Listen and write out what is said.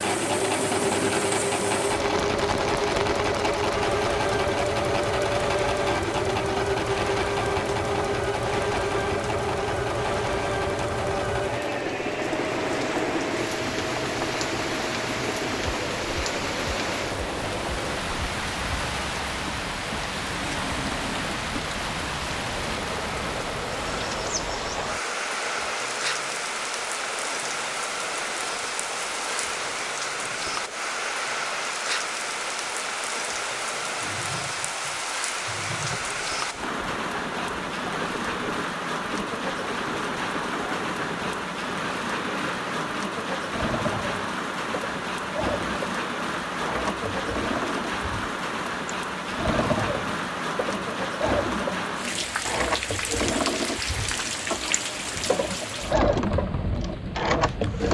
(no speech)